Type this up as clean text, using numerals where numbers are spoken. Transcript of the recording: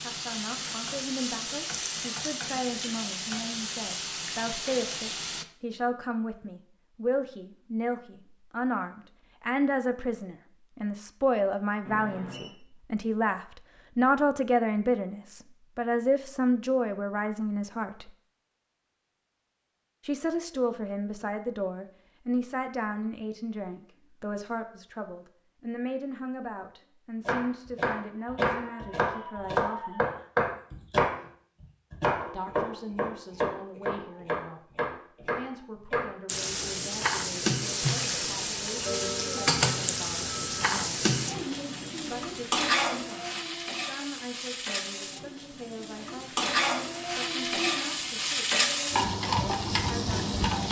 Hast thou not conquered him in battle? He stood silent a moment, and then he said: "Thou sayest it. He shall come with me, will he, nill he, unarmed, and as a prisoner, and the spoil of my valiancy." And he laughed, not altogether in bitterness, but as if some joy were rising in his heart. She set a stool for him beside the door, and he sat down and ate and drank, though his heart was troubled. And the maiden hung about, and seemed to find it no easy matter to keep her eyes off him. Doctors and nurses are on the way here now. Plans were put under way to evacuate the entire population but it is some I shall tell you with such tales I have heard, but confess not the truth. Has not